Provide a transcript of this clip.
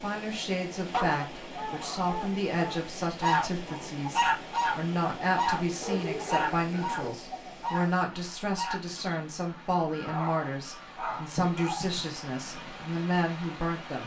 finer shades of fact which soften the edge of such antitheses are not apt to be seen except by neutrals, who are not distressed to discern some folly in martyrs and some judiciousness in the men who burnt them.